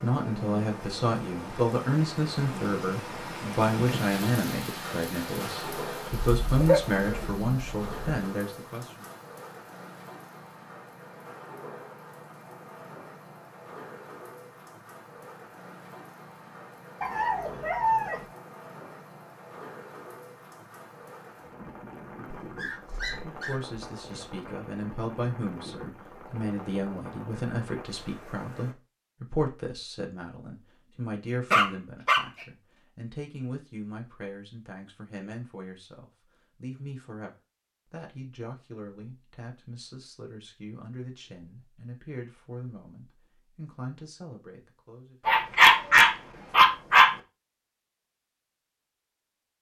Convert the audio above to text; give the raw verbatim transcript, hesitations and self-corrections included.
Not until I have besought you, with all the earnestness and fervour by which I am animated, cried Nicholas, to postpone this marriage for one short. Then there's the question. What course is this you speak of, and impelled by whom, sir? Demanded the young lady, with an effort to speak proudly. Report this, said Madeline, to my dear friend and benefactor, and taking with you my prayers and thanks for him and for yourself, leave me forever. That he jocularly tapped Missus Sliderskew under the chin, and appeared, for the moment, inclined to celebrate the close of